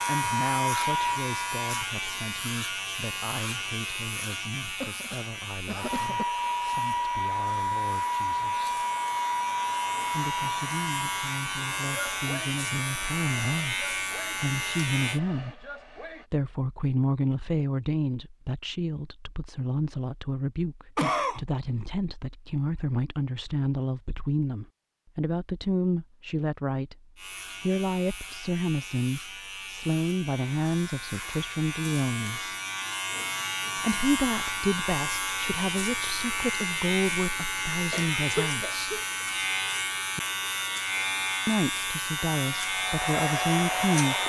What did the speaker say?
And now such grace God hath sent me, that I hate her as much as ever I love her. Thanked be our Lord Jesus. And because of you, the Corinthians loved Queen Guinevere Queen well, and she him again. Therefore Queen Morgan le Fay ordained that shield to put Sir Launcelot to a rebuke, to that intent that King Arthur might understand the love between them. And about the tomb she let write, Here lieth Sir Hemison, slain by the hands of Sir Tristram de Lyones. And he that did best should have a rich circlet of gold worth 1,000 bezants. Knights to Sir Darius, that were of his own kin,